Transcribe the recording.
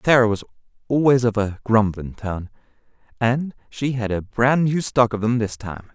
Tara was always of a grumbling tone, and she had a brand new stock of them this time.